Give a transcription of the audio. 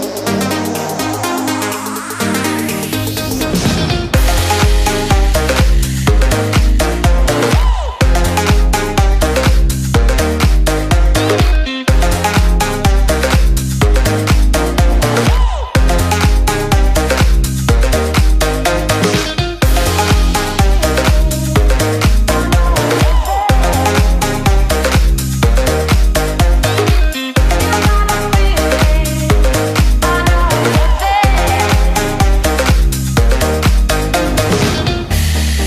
(no speech)